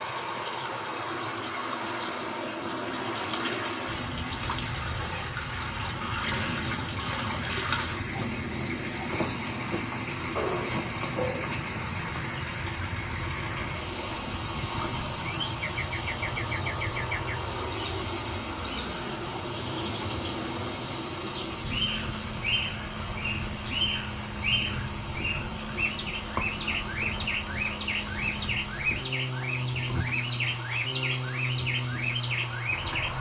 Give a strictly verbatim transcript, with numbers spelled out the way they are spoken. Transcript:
(no speech)